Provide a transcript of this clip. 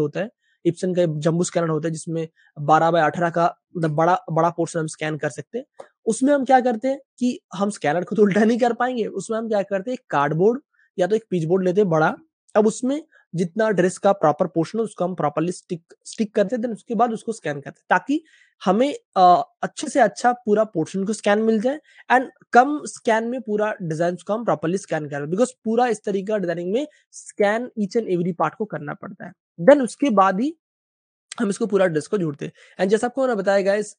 होता है, इप्सन का जंबो स्कैनर होता है जिसमें 12x18 का मतलब बड़ा पोर्शन हम स्कैन कर सकते हैं। उसमें हम क्या करते हैं कि हम स्कैनर को तो उल्टा नहीं कर पाएंगे, उसमें हम क्या करते हैं, एक कार्डबोर्ड या तो एक पिचबोर्ड लेते हैं बड़ा। अब उसमें जितना ड्रेस का प्रॉपर पोर्शन है उसको हम प्रॉपर्ली स्टिक करते हैं, देन उसके बाद उसको स्कैन करते हैं ताकि हमें अच्छे से अच्छा पूरा पोर्शन को स्कैन मिल जाए एंड कम स्कैन में पूरा डिजाइन को हम प्रॉपर्ली स्कैन करें, बिकॉज पूरा इस तरीके का डिजाइनिंग में scan each and every part को करना पड़ता है। देन उसके बाद ही हम इसको पूरा ड्रेस को जोड़ते हैं। एंड जैसा आपको मैंने बताया गाइस,